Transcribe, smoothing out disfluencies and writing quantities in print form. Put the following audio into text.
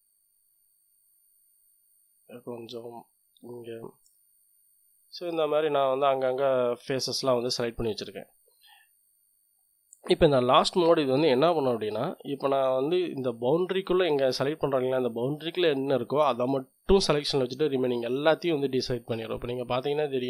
கொஞ்சம் இங்கே. ஸோ இந்த மாதிரி நான் வந்து அங்கங்கே ஃபேஸஸ்லாம் வந்து செலக்ட் பண்ணி வச்சுருக்கேன். இப்போ இந்த லாஸ்ட் மோட் இது வந்து என்ன பண்ணும் அப்படின்னா, இப்போ நான் வந்து இந்த பவுண்ட்ரிக்குள்ளே எங்கே செலக்ட் பண்ணுறாங்களா அந்த பவுண்ட்ரிக்குள்ளே என்ன இருக்கோ அதை மட்டும் செலெக்ஷனில் வச்சுட்டு ரிமைனிங் எல்லாத்தையும் வந்து டிசைட் பண்ணிடுறோம். இப்போ நீங்கள் பார்த்தீங்கன்னா தெரியும்